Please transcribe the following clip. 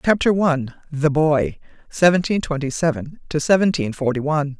Chapter 1. The Boy, 1727 to 1741.